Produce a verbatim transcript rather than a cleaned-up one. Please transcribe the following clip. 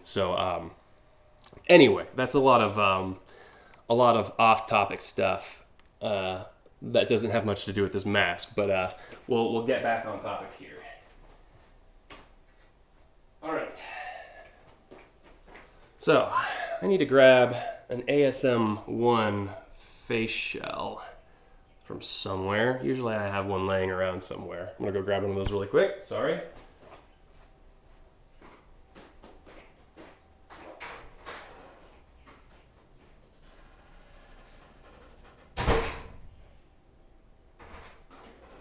So um, anyway, that's a lot of um, a lot of off-topic stuff uh, that doesn't have much to do with this mask. But uh, we'll we'll get back on topic here. All right. So I need to grab an A S M one face shell from somewhere. Usually I have one laying around somewhere. I'm gonna go grab one of those really quick. Sorry.